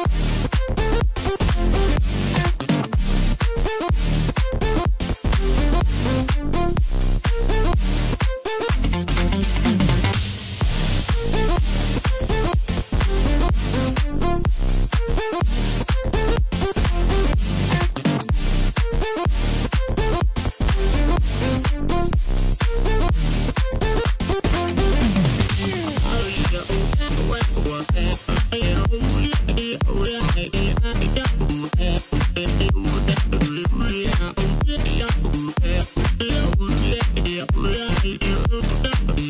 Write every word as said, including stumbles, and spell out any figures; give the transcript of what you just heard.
(no speech)